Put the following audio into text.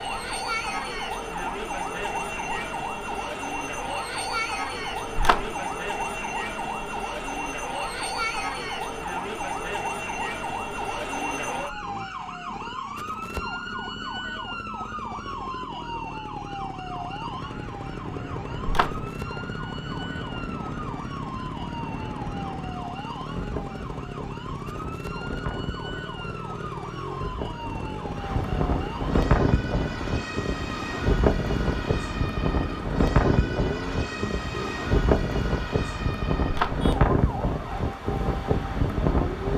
(no speech)